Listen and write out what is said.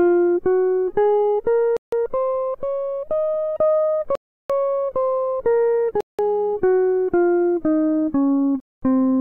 (no speech)